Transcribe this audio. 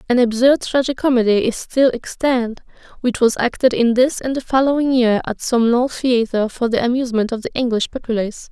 An absurd tragicomedy is still extant, which was acted in this and the following year at some Law Theatre for the amusement of the English populace.